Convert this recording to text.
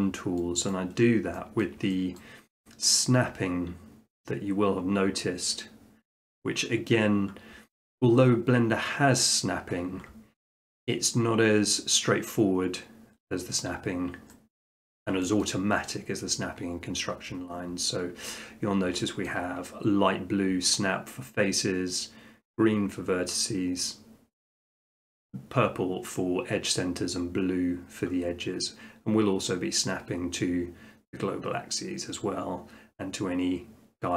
tools, and I do that with the snapping that you will have noticed, which again, although Blender has snapping, it's not as straightforward as the snapping and as automatic as the snapping in construction lines. So you'll notice we have light blue snap for faces, green for vertices, purple for edge centers, and blue for the edges. And we'll also be snapping to the global axes as well, and to any